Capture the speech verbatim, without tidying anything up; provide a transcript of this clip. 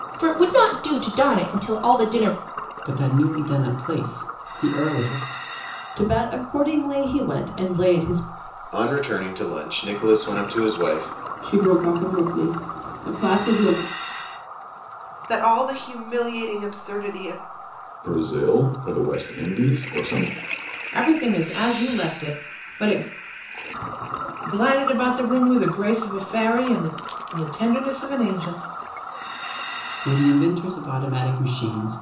For it would not do to don it until all the dinner... But that newly done in place, the earlier... To bed accordingly he went and laid his... On returning to lunch, Nicholas went up to his wife. She broke off abruptly. A placid look... That all the humiliating absurdity of... Brazil, or the West Indies, or something. Everything is as you left it, but it... glided about the room with the grace of a fairy and the, and the tenderness of an angel. For the inventors of automatic machines,